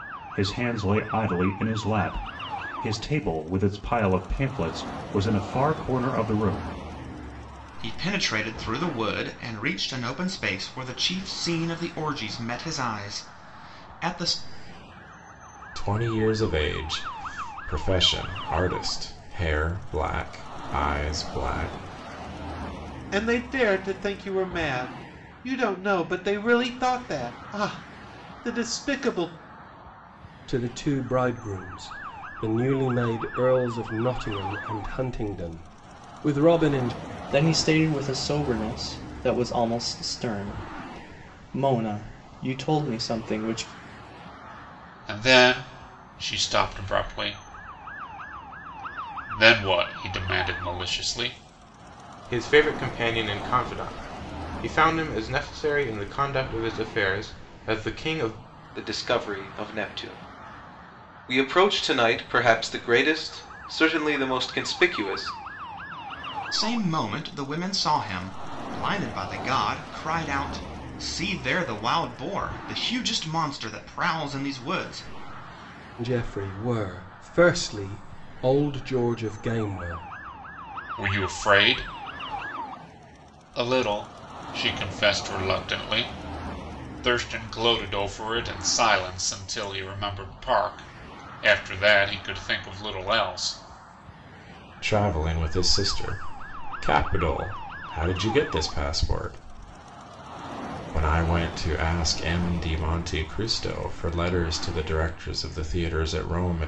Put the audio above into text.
His hands lay idly in his lap. His table, with its pile of pamphlets, was in a far corner of the room. He penetrated through the wood and reached an open space where the chief scene of the orgies met his eyes. 20 years of age. Profession, artist. Hair, black. Eyes, black. And they dared to think you were mad. You don't know, but they really thought that. Ah, the despicable... To the 2 bridegrooms, the newly made Earls of Nottingham and Huntingdon, with Robin in... Then he stated with a soberness that was almost stern. Mona, you told me something which... And then... She stopped abruptly. Then what? He demanded maliciously. His favorite companion and confidant. He found him as necessary in the conduct of his affairs as the king of the discovery of Neptune. We approach tonight perhaps the greatest, certainly the most conspicuous. Same moment the women saw him, blinded by the god, cried out, "See there the wild boar, the hugest monster that prowls in these woods." Geoffrey were, firstly, old George of Gamewell. Were you afraid? A little, she confessed reluctantly. Thurston gloated over it in silence until he remembered Park. After that he could think of little else. Traveling with his sister. Capital. How did you get this passport? When I went to ask M. de Monte Cristo for letters to the directors of the theaters at Rome